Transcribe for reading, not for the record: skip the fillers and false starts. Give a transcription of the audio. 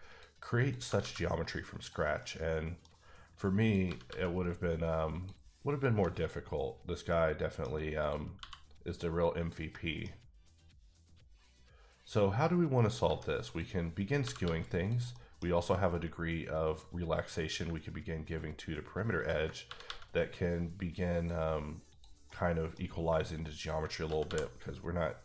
create such geometry from scratch. And for me, it would have been more difficult. This guy definitely is the real MVP. So how do we want to solve this? We can begin skewing things. We also have a degree of relaxation we can begin giving to the perimeter edge that can begin kind of equalizing the geometry a little bit, because we're not